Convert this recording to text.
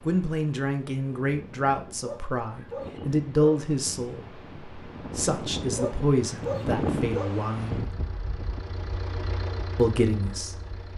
Gwynplaine drank in great draughts of pride, and it dulled his soul. Such is the poison of that fatal wine. Giddiness.